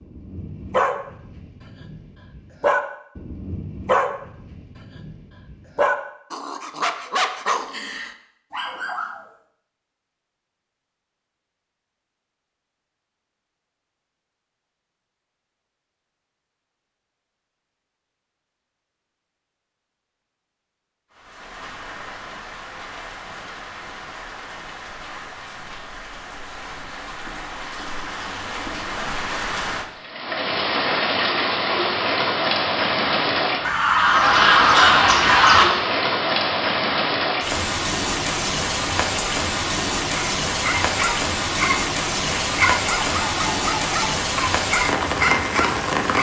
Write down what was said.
(no speech)